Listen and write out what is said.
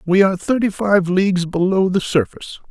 We are 35 leagues below the surface.